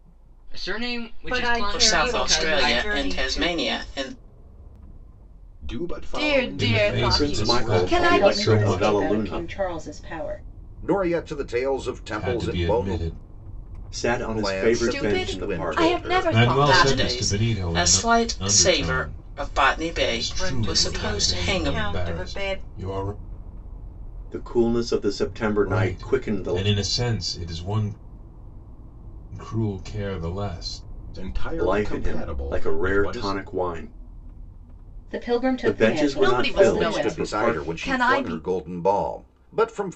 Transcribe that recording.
A surname which is clung for South Australia and Tasmania and... Do but follow Prince Michael King Charles's power. Nor yet to the tales of temples and bone. Sat on his favorite bench in the park. I have never thought that. Nowadays, a slight savor of Botany Bay was supposed to hang over. The coolness of the September night quickened the... And in a sense, it is one cruel care the less. Life in him, like a rare tonic wine. The pilgrim took the benches were not filled beside her when she flung her golden ball, but from